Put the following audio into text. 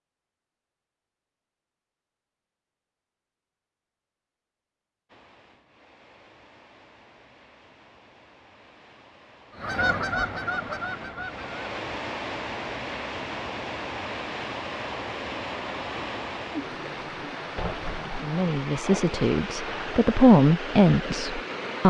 Many vicissitudes, but the poem ends.